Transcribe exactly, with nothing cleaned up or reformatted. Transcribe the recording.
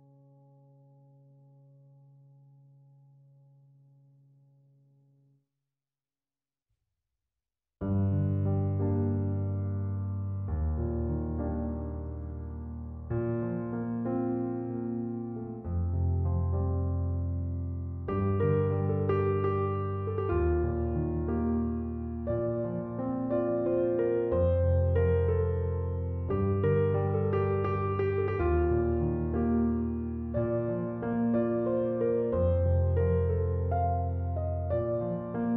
(no speech)